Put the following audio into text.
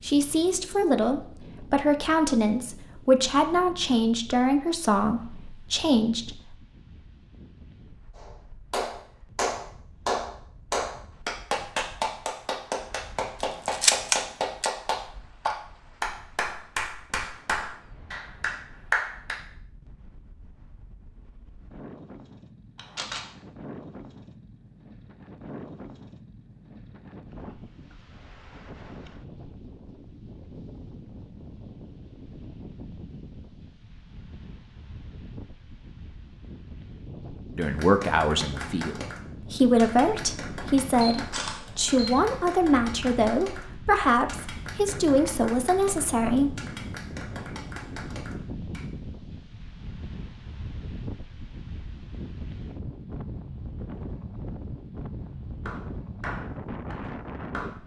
She ceased for a little, but her countenance, which had not changed during her song, changed. During work hours in the field, he would avert, he said. To one other matter, though, perhaps his doing so was unnecessary.